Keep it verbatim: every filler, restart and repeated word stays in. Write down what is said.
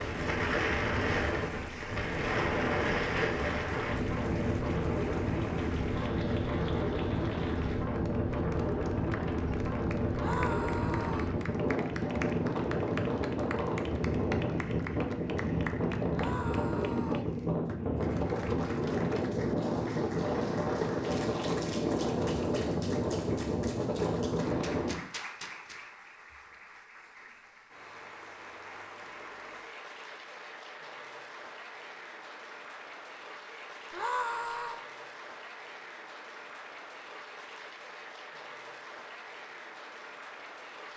(no speech)